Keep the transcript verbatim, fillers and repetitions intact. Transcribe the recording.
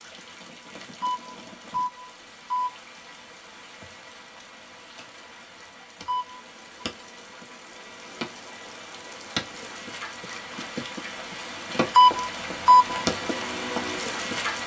(no speech)